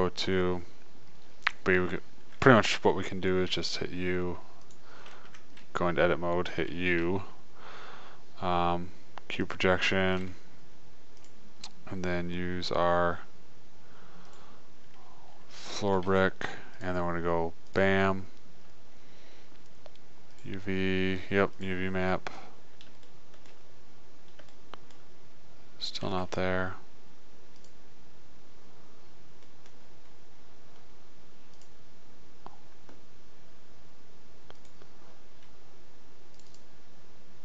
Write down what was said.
to, pretty much what we can do is just hit U, go into edit mode, hit U, cube projection, and then use our floor brick, and then we're going to go BAM, UV, yep, UV map, still not there.